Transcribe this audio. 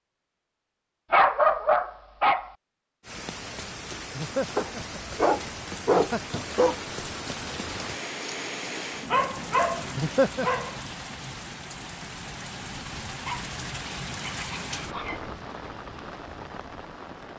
(no speech)